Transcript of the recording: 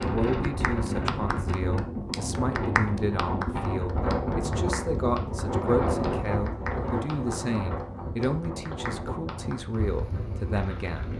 Woe be to such hot zeal, to smite the wounded on the field. It's just they got such groats and kale, who do the same. It only teaches cruelty's real to them again.